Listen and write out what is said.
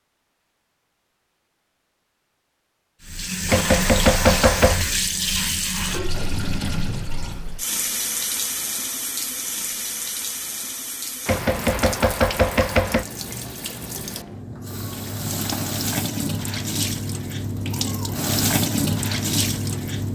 (no speech)